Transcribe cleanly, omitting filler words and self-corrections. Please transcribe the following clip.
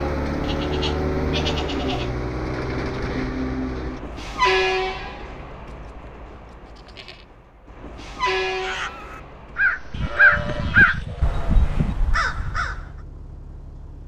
(no speech)